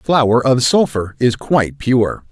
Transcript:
Flour of sulfur is quite pure.